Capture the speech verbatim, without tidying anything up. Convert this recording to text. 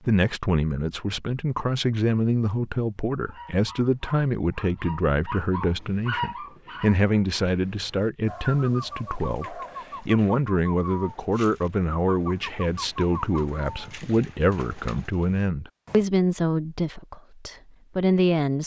The next twenty minutes were spent in cross-examining the hotel porter as to the time it would take to drive to her destination, and having decided to start at ten minutes to twelve, in wondering whether the quarter of an hour which had still to elapse would ever come to an end. It's always been so difficult, but in the end